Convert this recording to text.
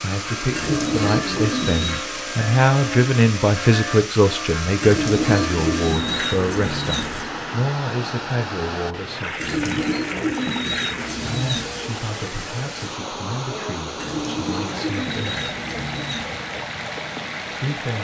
I have depicted the nights they spend, and how, driven in by physical exhaustion, they go to the casual ward for a rest-up. Nor is the casual ward as self-esteeming. There she finds opportunity to climb the tree that she made seem to inhabit. 3 fair